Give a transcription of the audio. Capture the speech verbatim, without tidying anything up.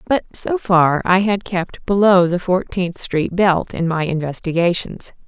but so far I had kept below the fourteenth Street belt in my investigations.